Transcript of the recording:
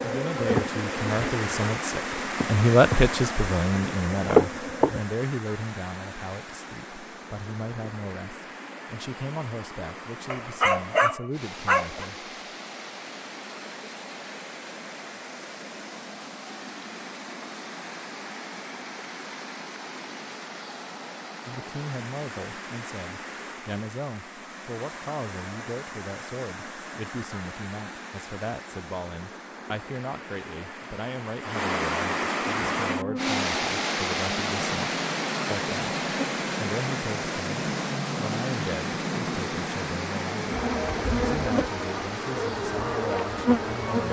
Within a day or two King Arthur was somewhat sick, and he let pitch his pavilion in a meadow, and there he laid him down on a pallet to sleep, but he might have more rest. And she came on horseback, richly beseen, and saluted King Arthur. The king had marvel, and said, Damosel, for what cause are ye girt without sword? It beseemeth you not. As for that, said Balin, I fear not greatly, but I am right heavy that I have displeased my lord King Arthur for the death of this knight. Hark thou. And then he told the king, When I am dead, these papers shall bear no longer. You see not where the adventures of the son of Urien shall come more